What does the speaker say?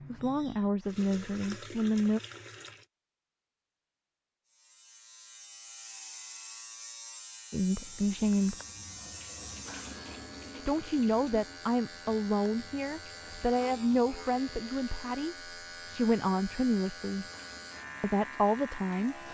Those long hours of misery when the milk. And shamed. Don't you know that I'm alone here? That I have no friends but you and Patty? She went on tremulously. That all the time?